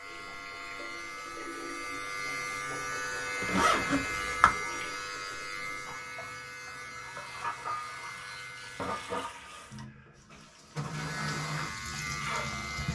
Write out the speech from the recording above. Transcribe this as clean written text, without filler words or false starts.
(no speech)